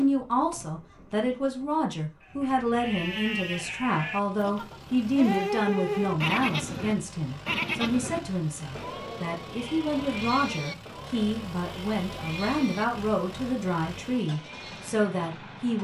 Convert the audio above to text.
He knew also that it was Roger who had led him into this trap, although he deemed it done with no malice against him. So he said to himself that if he went with Roger, he but went a roundabout road to the dry tree, so that he